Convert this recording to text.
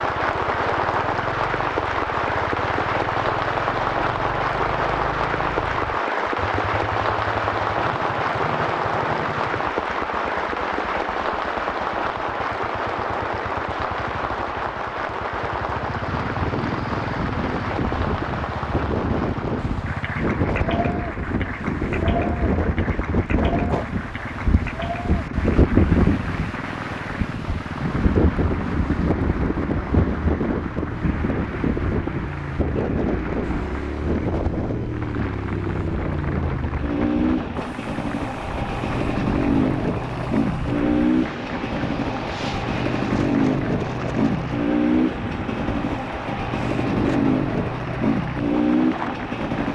(no speech)